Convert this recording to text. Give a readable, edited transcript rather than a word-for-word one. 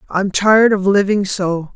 I'm tired of living so.